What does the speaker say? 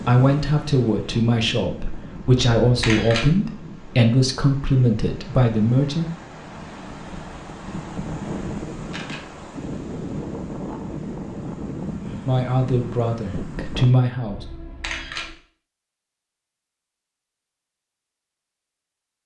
I went afterward to my shop, which I also opened, and was complimented by the merchant. My other brother to my house.